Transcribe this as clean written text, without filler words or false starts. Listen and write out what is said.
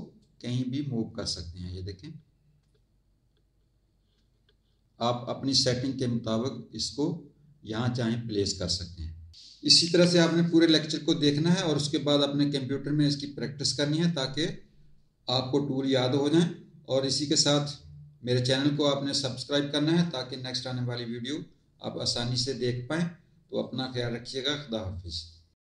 कहीं भी मूव कर सकते हैं। ये देखें, आप अपनी सेटिंग के मुताबिक इसको यहाँ चाहें प्लेस कर सकते हैं। इसी तरह से आपने पूरे लेक्चर को देखना है और उसके बाद अपने कंप्यूटर में इसकी प्रैक्टिस करनी है ताकि आपको टूल याद हो जाएं। और इसी के साथ मेरे चैनल को आपने सब्सक्राइब करना है ताकि नेक्स्ट आने वाली वीडियो आप आसानी से देख पाएँ। तो अपना ख्याल रखिएगा। खुदा हाफिज़।